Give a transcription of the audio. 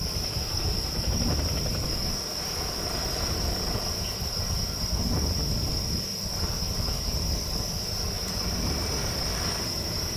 (no speech)